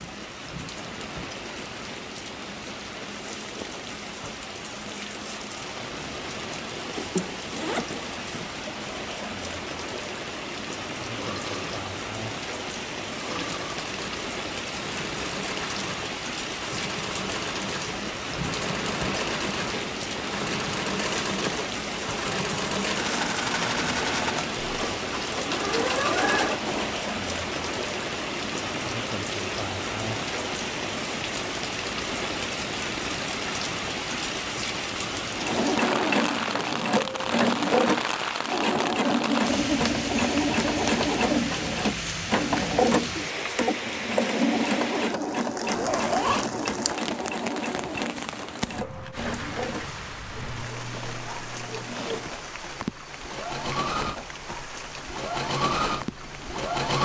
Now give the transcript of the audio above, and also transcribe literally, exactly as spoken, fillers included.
(no speech)